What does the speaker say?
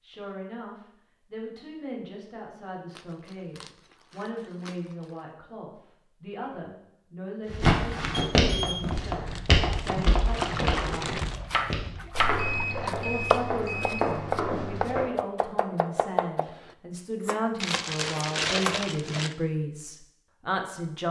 Sure enough, there were 2 men just outside the stockade, one of them waving a white cloth, the other, no less impressive than himself, standing top of the line. Before supper was ended, we buried old Tom in the sand and stood round him for a while, bareheaded in the breeze. Answered John.